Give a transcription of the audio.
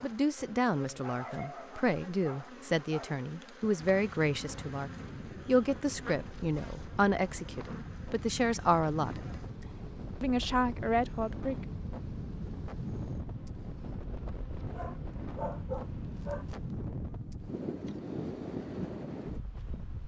"But do sit down, Mr. Larkin, pray do," said the attorney, who was very gracious to Larkin. "You'll get the scrip, you know, unexecuted, but the shares are allotted." Giving a shark a red-hot brick.